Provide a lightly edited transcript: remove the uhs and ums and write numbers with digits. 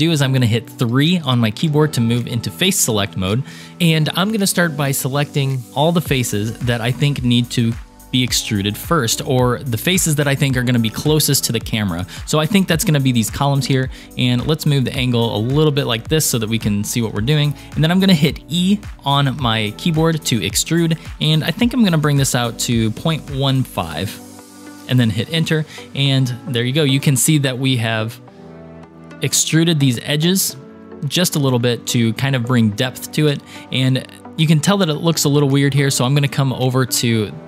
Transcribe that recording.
do is I'm going to hit 3 on my keyboard to move into face select mode, and I'm going to start by selecting all the faces that I think need to be extruded first, or the faces that I think are going to be closest to the camera. So I think that's going to be these columns here, and let's move the angle a little bit like this so that we can see what we're doing. And then I'm going to hit E on my keyboard to extrude, and I think I'm going to bring this out to 0.15 and then hit enter, and there you go. You can see that we have extruded these edges just a little bit to kind of bring depth to it, and you can tell that it looks a little weird here, so I'm going to come over to